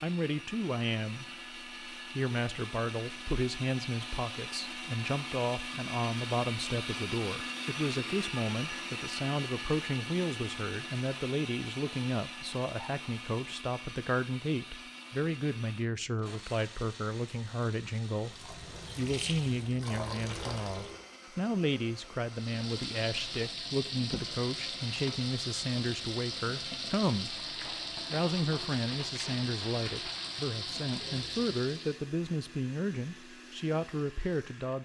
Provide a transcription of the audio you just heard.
I'm ready too, I am. Here Master Bartle put his hands in his pockets and jumped off and on the bottom step of the door. It was at this moment that the sound of approaching wheels was heard, and that the ladies, looking up, saw a hackney coach stop at the garden gate. "Very good, my dear sir," replied Perker, looking hard at Jingle. "You will see me again, young man Frog." "Now, ladies," cried the man with the ash stick, looking into the coach and shaking Mrs. Sanders to wake her. "Come!" Rousing her friend, Mrs. Sanders lighted her assent, and further, that the business being urgent, she ought to repair to Dod's